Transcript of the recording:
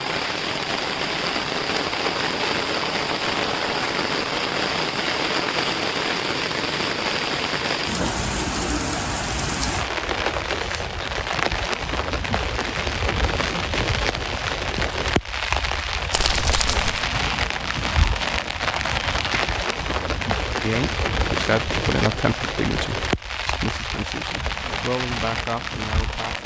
Bien, start putting up temp technology. This is confusion. Rolling back up and now past